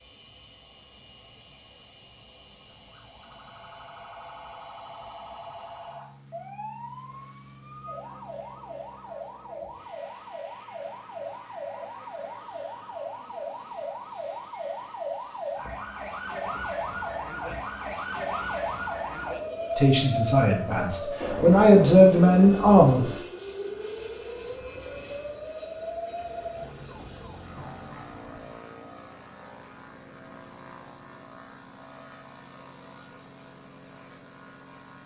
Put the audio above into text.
Since I advanced, when I observed a man in armor.